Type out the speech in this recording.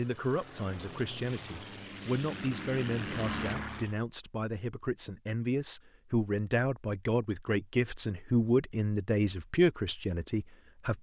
In the corrupt times of Christianity, were not these very men cast out, denounced by the hypocrites and envious, who were endowed by God with great gifts, and who would, in the days of pure Christianity, have